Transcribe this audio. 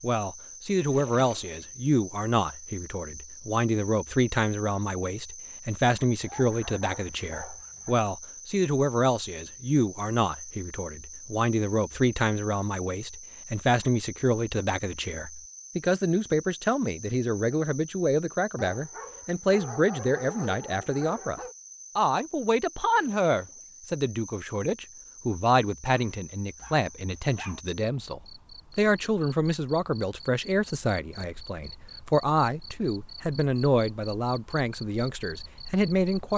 "Well, see that whoever else is, you are not," he retorted, winding the rope 3 times around my waist, and fastening me securely to the back of the chair. "Well, see that whoever else is, you are not," he retorted, winding the rope 3 times around my waist, and fastening me securely to the back of the chair. "Because the newspapers tell me that he's a regular habitué of the Cracker-Barrel, and plays bridge there every night after the opera." "I will wait upon her," said the Duke of Shoreditch, who vied with Paddington and Nick Clamp in attention to the damsel. "They are children from Mrs. Rockerbilt's Fresh Air Society," I explained, for I, too, had been annoyed by the loud pranks of the youngsters, and had made inquiries